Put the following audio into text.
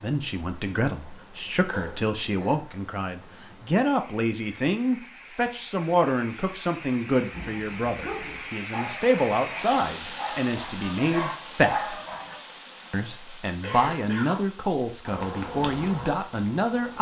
Then she went to Gretel, shook her till she awoke, and cried, "Get up, lazy thing! Fetch some water and cook something good for your brother. He is in the stable outside, and is to be made fat. And buy another coal scuttle before you dot another